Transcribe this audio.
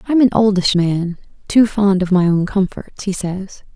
"I'm an oldish man, too fond of my own comforts," he says.